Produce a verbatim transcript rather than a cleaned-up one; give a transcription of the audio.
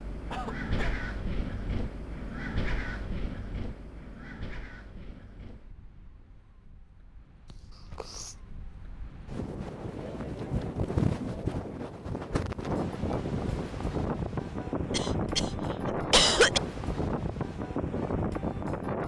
(no speech)